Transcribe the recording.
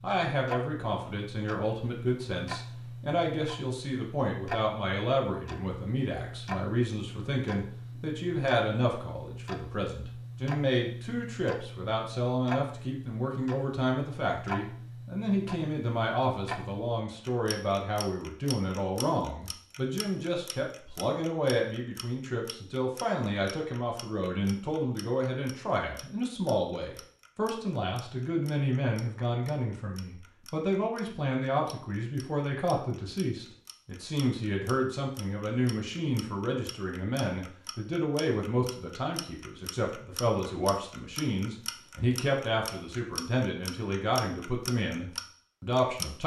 I have every confidence in your ultimate good sense, and I guess you'll see the point without my elaborating with a meat axe my reasons for thinking that you've had enough college for the present. Jim made 2 trips without selling enough to keep them working overtime at the factory, and then he came into my office with a long story about how we were doing it all wrong. But Jim just kept plugging away at me between trips until finally I took him off the road and told him to go ahead and try it in a small way. First and last, a good many men have gone gunning for me, but they've always planned the obsequies before they caught the deceased. It seems he had heard something of a new machine for registering the men that did away with most of the timekeepers except the fellows who watched the machines, and he kept after the superintendent until he got him to put them in. Adoption of